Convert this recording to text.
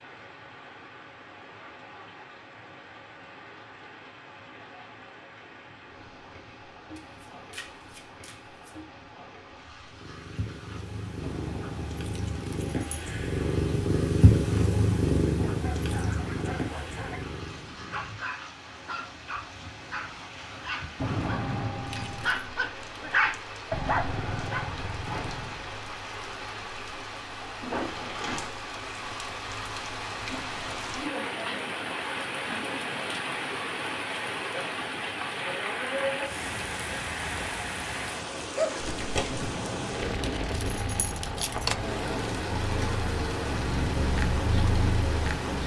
(no speech)